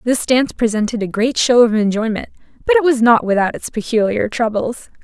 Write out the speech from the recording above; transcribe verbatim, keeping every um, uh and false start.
This dance presented a great show of enjoyment, but it was not without its peculiar troubles.